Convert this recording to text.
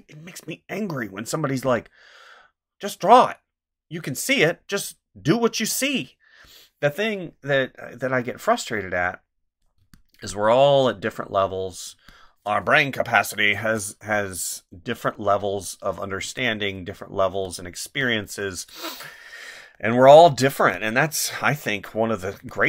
it makes me angry when somebody's like, just draw it. You can see it. Just do what you see. The thing that I get frustrated at is we're all at different levels. Our brain capacity has different levels of understanding, different levels and experiences. And we're all different. And that's, I think, one of the great